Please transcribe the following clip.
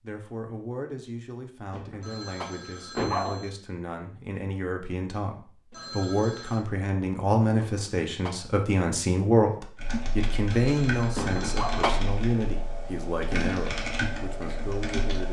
Therefore, a word is usually found in their languages analogous to none in any European tongue. A word comprehending all manifestations of the unseen world, yet conveying no sense of personal unity, is like an arrow, which must go with the